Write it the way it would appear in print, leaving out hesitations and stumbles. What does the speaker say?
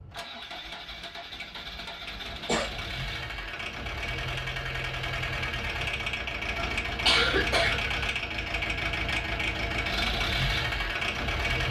(no speech)